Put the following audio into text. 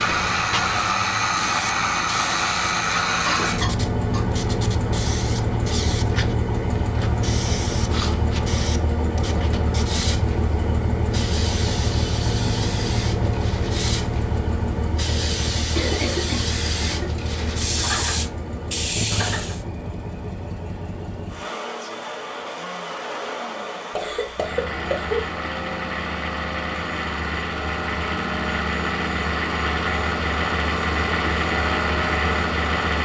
(no speech)